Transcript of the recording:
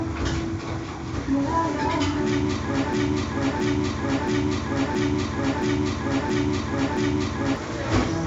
(no speech)